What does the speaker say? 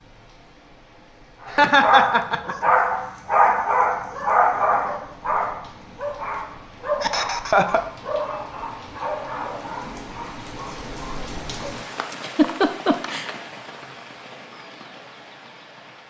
(no speech)